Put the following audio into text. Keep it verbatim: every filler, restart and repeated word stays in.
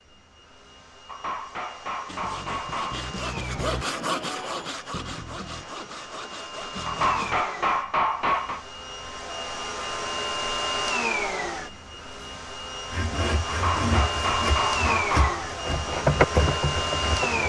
(no speech)